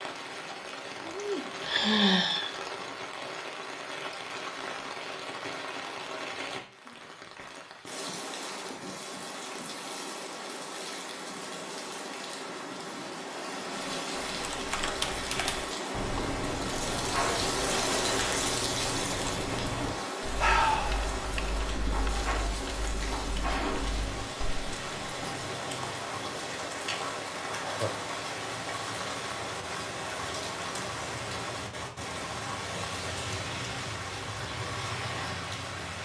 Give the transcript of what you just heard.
(no speech)